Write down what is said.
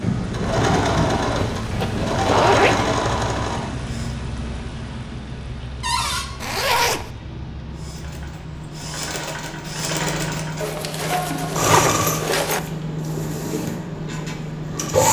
(no speech)